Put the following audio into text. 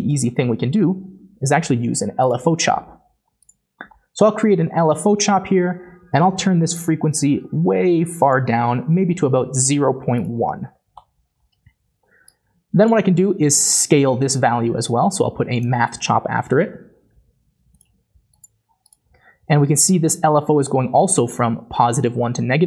easy thing we can do is actually use an LFO chop. So I'll create an LFO chop here, and I'll turn this frequency way far down, maybe to about 0.1. Then what I can do is scale this value as well, so I'll put a math chop after it. And we can see this LFO is going also from +1 to